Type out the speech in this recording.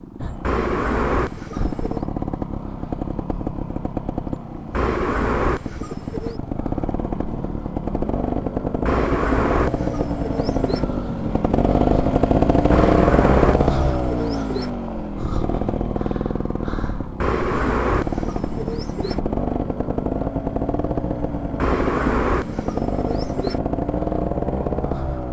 (no speech)